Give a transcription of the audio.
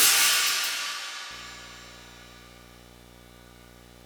(no speech)